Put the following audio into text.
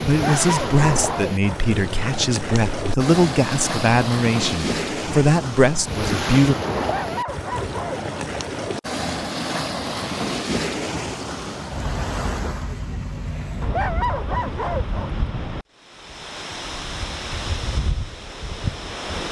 But it was his breast that made Peter catch his breath with a little gasp of admiration, for that breast was a beautiful...